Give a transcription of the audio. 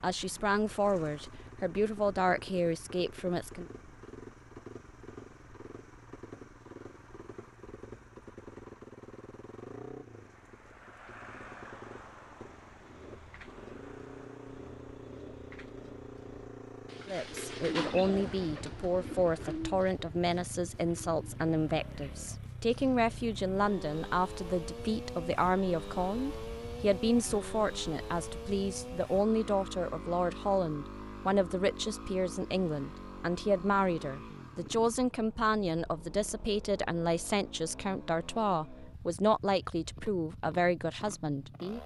As she sprang forward, her beautiful dark hair escaped from its lips. It would only be to pour forth a torrent of menaces, insults and invectives. Taking refuge in London after the defeat of the army of Conde, he had been so fortunate as to please the only daughter of Lord Holland, one of the richest peers in England, and he had married her. The chosen companion of the dissipated and licentious Count d'Artois was not likely to prove a very good husband.